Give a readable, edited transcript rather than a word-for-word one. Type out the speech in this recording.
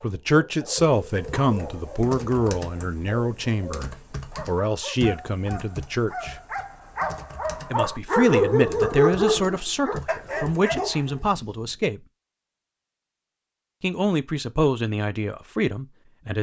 For the church itself had come to the poor girl in her narrow chamber, or else she had come into the church. It must be freely admitted that there is a sort of circle here, from which it seems impossible to escape. King only presupposed in the idea of freedom, and